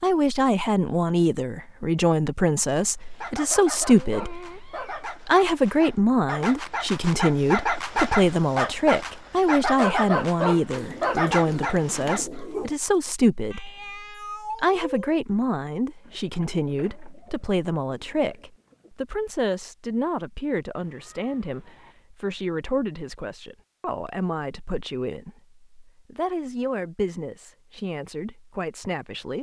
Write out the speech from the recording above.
"I wish I hadn't one either," rejoined the princess. "It is so stupid. I have a great mind," she continued, "to play them all a trick." "I wish I hadn't one either," rejoined the princess. "It is so stupid. I have a great mind," she continued, "to play them all a trick." The princess did not appear to understand him, for she retorted his question. "How am I to put you in?" "That is your business," she answered, quite snappishly.